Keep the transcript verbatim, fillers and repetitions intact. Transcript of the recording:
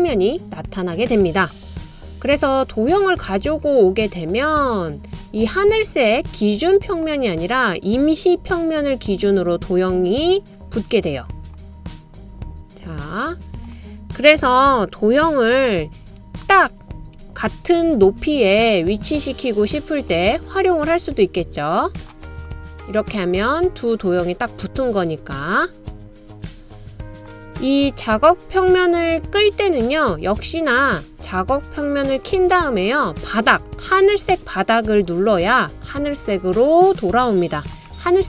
화면이 나타나게 됩니다. 그래서 도형을 가지고 오게 되면 이 하늘색 기준 평면이 아니라 임시 평면을 기준으로 도형이 붙게 돼요. 자, 그래서 도형을 딱 같은 높이에 위치시키고 싶을 때 활용을 할 수도 있겠죠. 이렇게 하면 두 도형이 딱 붙은 거니까. 이 작업 평면을 끌 때는요, 역시나 작업 평면을 킨 다음에요, 바닥, 하늘색 바닥을 눌러야 하늘색으로 돌아옵니다. 하늘색